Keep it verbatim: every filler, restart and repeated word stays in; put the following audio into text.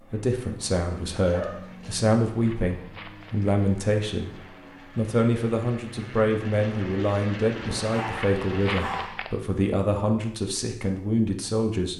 A different sound was heard, a sound of weeping and lamentation, not only for the hundreds of brave men who were lying dead beside the fatal river, but for the other hundreds of sick and wounded soldiers